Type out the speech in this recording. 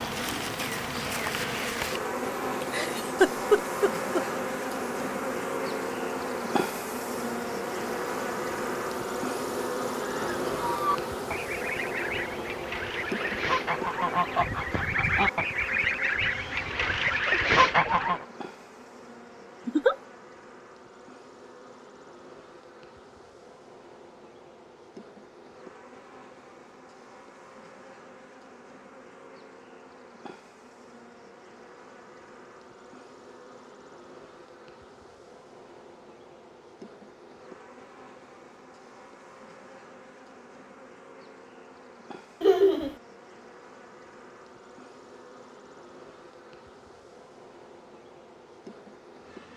(no speech)